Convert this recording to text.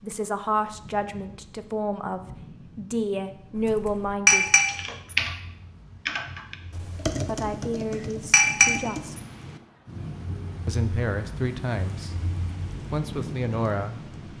This is a harsh judgment to form of, dear, noble-minded, but I fear it is too just. I was in Paris 3 times. Once with Leonora,